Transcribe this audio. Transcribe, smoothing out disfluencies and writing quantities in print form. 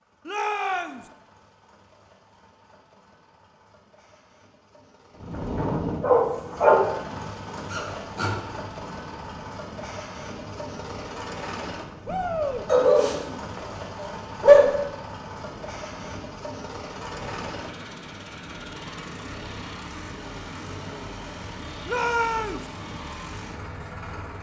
Lose!